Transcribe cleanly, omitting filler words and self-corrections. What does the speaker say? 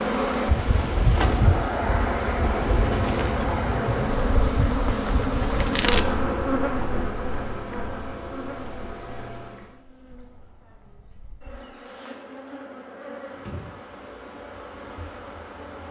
(no speech)